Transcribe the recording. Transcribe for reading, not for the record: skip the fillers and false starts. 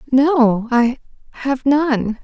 No, I have none.